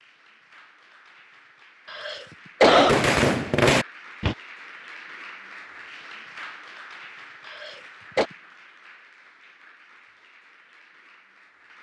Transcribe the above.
(no speech)